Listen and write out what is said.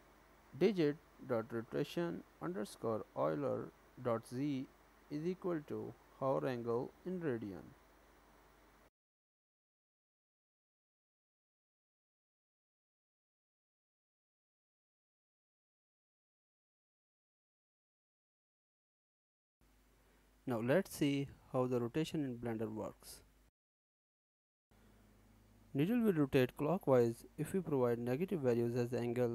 digit.rotation_Euler.z is equal to hour angle in radian. Now let's see how the rotation in Blender works. Needle will rotate clockwise if we provide negative values as angle